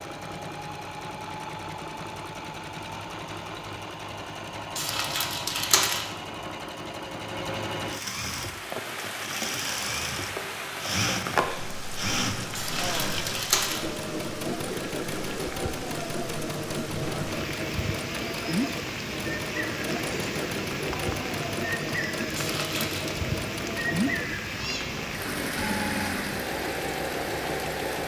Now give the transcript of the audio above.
(no speech)